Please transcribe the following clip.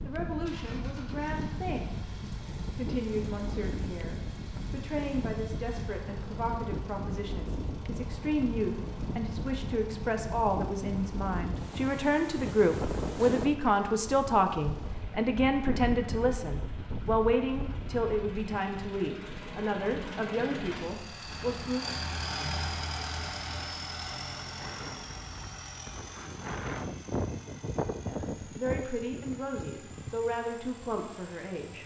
The Revolution was a grand thing, continued Monsieur Pierre, betraying by this desperate and provocative proposition his extreme youth and his wish to express all that was in his mind. She returned to the group, where the Vicomte was still talking, and again pretended to listen, while waiting till it would be time to leave. Another of the other people was grouped. Very pretty and rosy, though rather too plump for her age.